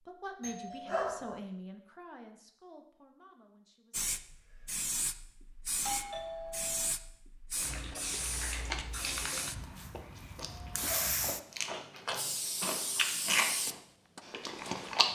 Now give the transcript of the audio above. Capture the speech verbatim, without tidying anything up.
But what made you behave so, Amy, and cry and scold poor Mama when she was...